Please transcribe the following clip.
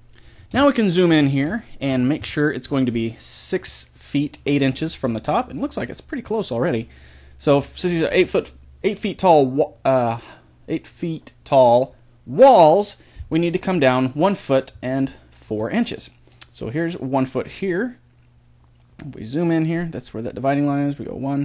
Now we can zoom in here and make sure it's going to be 6 feet 8 inches from the top. It looks like it's pretty close already. So since these are 8 feet tall walls, we need to come down 1 foot and 4 inches. So here's 1 foot here. If we zoom in here, that's where that dividing line is. We go 1,